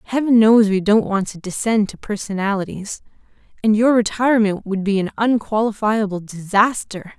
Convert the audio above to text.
Heaven knows we don't want to descend to personalities, and your retirement would be an unqualifiable disaster.